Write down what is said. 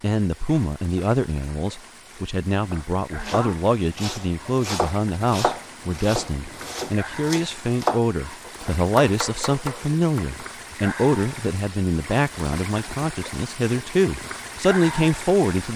and the puma and the other animals, which had now been brought with other luggage into the enclosure behind the house, were destined, and a curious faint odor, the holitis of something familiar, an odor that had been in the background of my consciousness hitherto, suddenly came forward into